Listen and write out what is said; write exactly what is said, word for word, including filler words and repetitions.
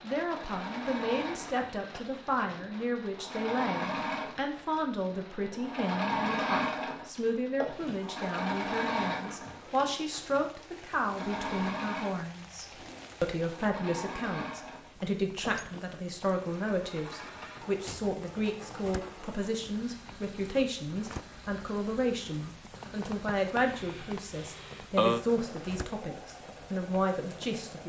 Thereupon the maiden stepped up to the fire near which they lay, and fondled the pretty hen and the cock, smoothing their plumage down with her hands, while she stroked the cow between her horns. To your fabulous accounts, and to detract from that of the historical narratives, which sort the Greeks call propositions, refutations, and corroboration, until by a gradual process they have uh. exhausted these topics, and arrive at the gist of